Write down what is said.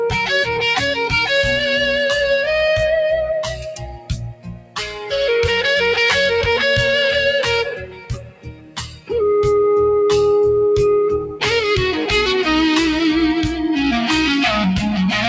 (no speech)